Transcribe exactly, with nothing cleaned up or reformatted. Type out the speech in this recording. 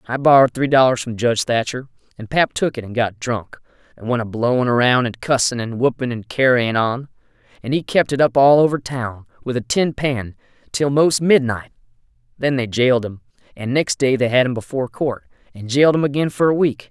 I borrowed three dollars from Judge Thatcher, and Pap took it and got drunk, and went a-blowing around and cussing and whooping and carrying on, and he kept it up all over town with a tin pan till most midnight. Then they jailed him, and next day they had him before court, and jailed him again for a week.